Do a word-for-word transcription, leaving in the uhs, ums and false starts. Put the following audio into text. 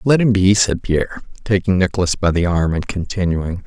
"Let him be," said Pierre, taking Nicholas by the arm and continuing.